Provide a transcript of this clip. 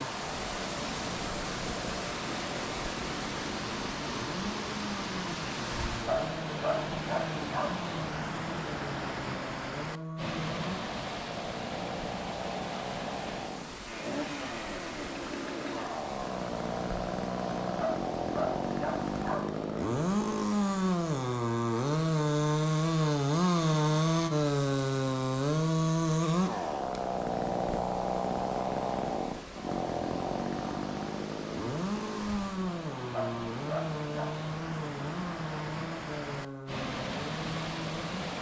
(no speech)